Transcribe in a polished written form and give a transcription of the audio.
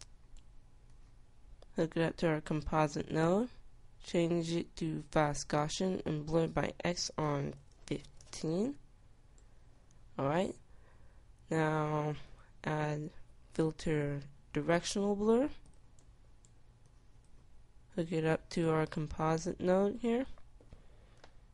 Hook it up to our composite node, change it to fast Gaussian and blur by X on 15. Alright, now add filter directional blur, hook it up to our composite node here,